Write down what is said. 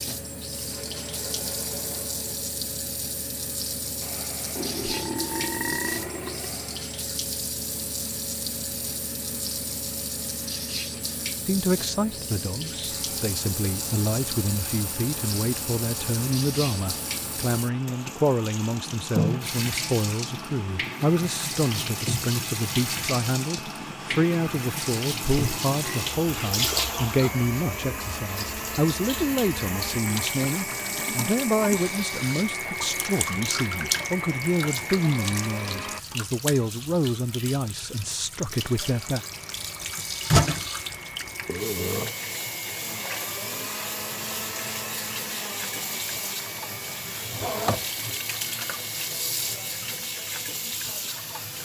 Seem to excite the dogs. They simply alight within a few feet and wait for their turn in the drama, clamouring and quarrelling amongst themselves when the spoils accrue. I was astonished at the strength of the beasts I handled. 3 out of the 4 pulled hard the whole time and gave me much exercise. I was a little late on the scene this morning, and thereby witnessed a most extraordinary scene. One could hear a booming noise as the whales rose under the ice and struck it with their backs.